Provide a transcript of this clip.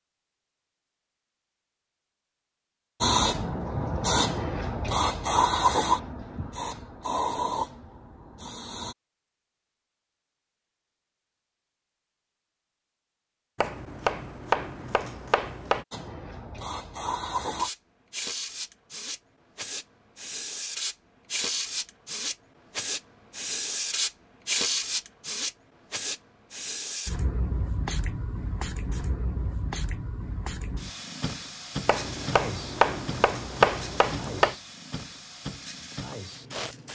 (no speech)